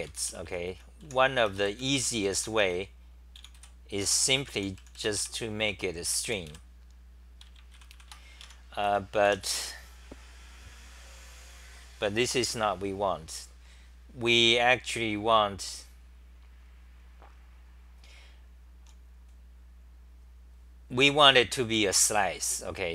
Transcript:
Okay, one of the easiest way is simply just to make it a string. But this is not what we want. We actually want it to be a slice. Okay,